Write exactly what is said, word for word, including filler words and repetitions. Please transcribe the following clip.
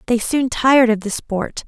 They soon tired of the sport,